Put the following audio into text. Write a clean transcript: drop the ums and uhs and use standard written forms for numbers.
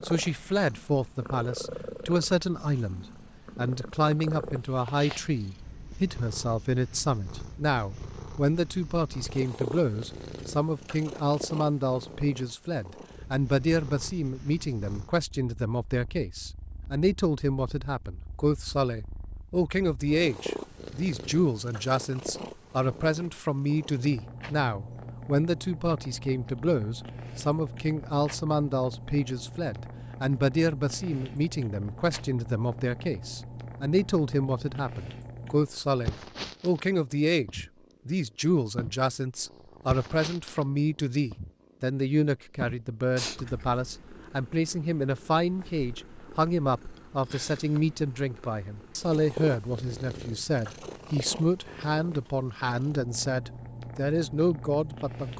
So she fled forth the palace to a certain island, and climbing up into a high tree, hid herself in its summit. Now, when the two parties came to blows, some of King Al Samandal's pages fled, and Badr Basim, meeting them, questioned them of their case, and they told him what had happened. Quoth Salih, "O King of the Age, these jewels and jacinths are a present from me to thee." Now, when the two parties came to blows, some of King Al Samandal's pages fled, and Badr Basim, meeting them, questioned them of their case, and they told him what had happened. Quoth Salih, "O King of the Age, these jewels and jacinths are a present from me to thee." Then the eunuch carried the bird to the palace, and placing him in a fine cage, hung him up, after setting meat and drink by him. Salih heard what his nephew said. He smote hand upon hand and said, "There is no god but the